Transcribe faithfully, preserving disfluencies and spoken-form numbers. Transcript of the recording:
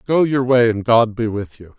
Go your way, and God be with you.